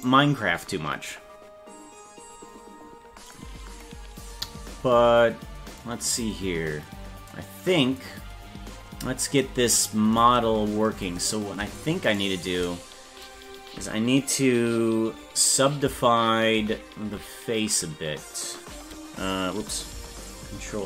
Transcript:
Minecraft too much. But let's see here. I think let's get this model working. So what I think I need to do is I need to subdivide the face a bit. Whoops. Control